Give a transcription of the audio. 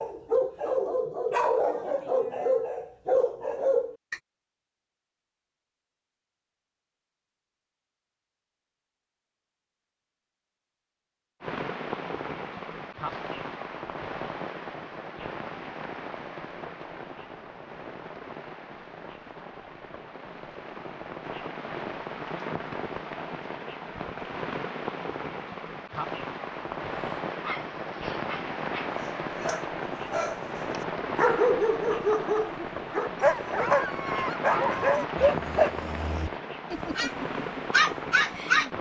(no speech)